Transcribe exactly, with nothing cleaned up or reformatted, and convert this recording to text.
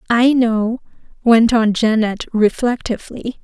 I know, went on Janet reflectively.